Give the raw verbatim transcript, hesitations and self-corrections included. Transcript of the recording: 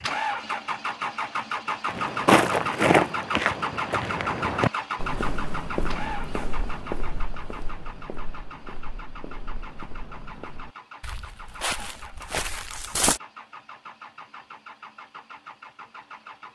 (no speech)